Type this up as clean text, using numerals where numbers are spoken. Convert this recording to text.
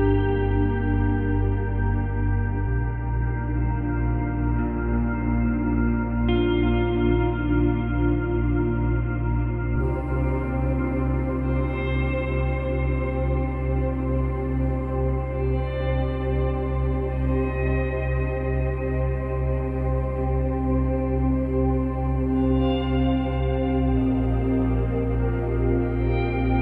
(no speech)